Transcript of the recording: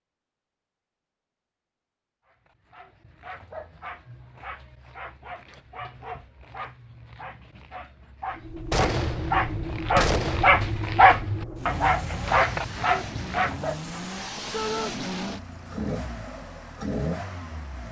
(no speech)